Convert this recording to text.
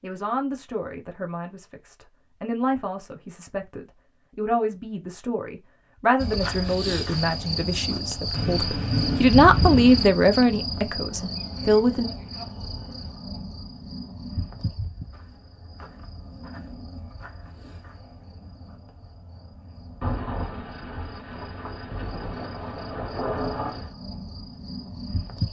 It was on the story that her mind was fixed, and in life also, he suspected, it would always be the story, rather than its remoter imaginative issues that pulled her. He did not believe there were ever any echoes filled with